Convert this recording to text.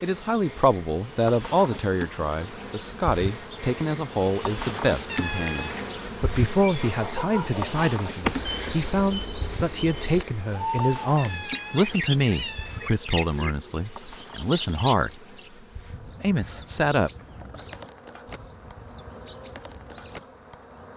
It is highly probable that of all the terrier tribe, the Scottie, taken as a whole, is the best companion. But before he had time to decide anything, he found that he had taken her in his arms. Listen to me, Chris told him earnestly, and listen hard. Amos sat up.